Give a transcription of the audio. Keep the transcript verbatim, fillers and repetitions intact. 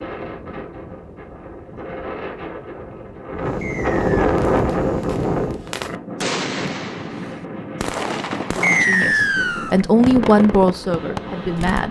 And only one world server had been mad.